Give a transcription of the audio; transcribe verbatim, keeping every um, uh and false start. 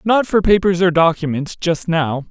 Not for papers or documents just now.